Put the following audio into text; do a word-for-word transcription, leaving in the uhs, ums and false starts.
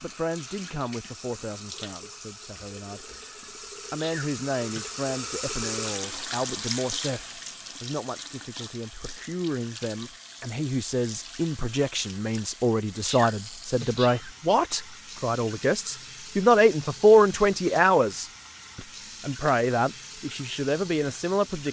but Franz did come with the four thousand crowns, said Chateau Renard. A man whose name is Franz d'Epinay or Albert de Morcerf has not much difficulty in procuring them, and he who says in projection means already decided, said Debray. What? Cried all the guests. You've not eaten for four and twenty hours. And pray that, if you should ever be in a similar predicament,